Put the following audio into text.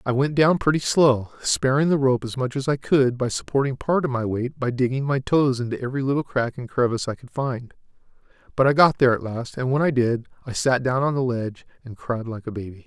I went down pretty slow, sparing the rope as much as I could by supporting part of my weight by digging my toes into every little crack and crevice I could find. But I got there at last, and when I did, I sat down on the ledge and cried like a baby.